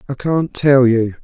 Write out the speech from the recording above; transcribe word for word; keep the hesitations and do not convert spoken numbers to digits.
I can't tell you.